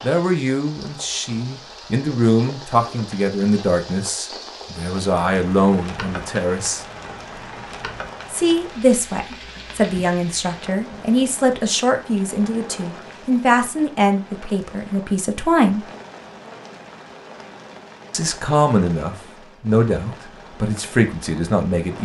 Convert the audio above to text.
There were you and she in the room, talking together in the darkness. There was I alone on the terrace. See, this way, said the young instructor, and he slipped a short fuse into the tube and fastened the end with paper and a piece of twine. This is common enough, no doubt, but its frequency does not make it